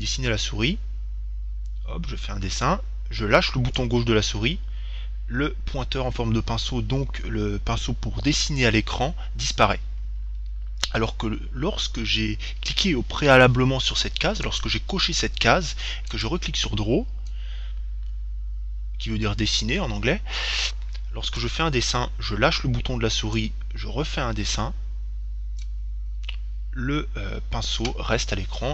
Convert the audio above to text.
dessiner la souris. Hop, je fais un dessin. Je lâche le bouton gauche de la souris. Le pointeur en forme de pinceau, donc le pinceau pour dessiner à l'écran, disparaît. Alors que lorsque j'ai cliqué au préalablement sur cette case, lorsque j'ai coché cette case, que je reclique sur Draw, qui veut dire dessiner en anglais, lorsque je fais un dessin, je lâche le bouton de la souris, je refais un dessin, le pinceau reste à l'écran